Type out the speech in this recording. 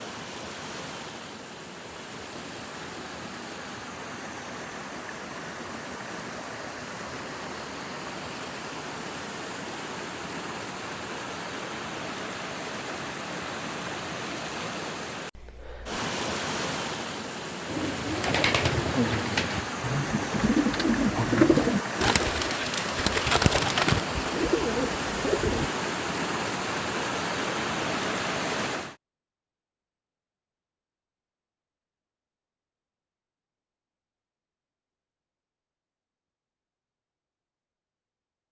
(no speech)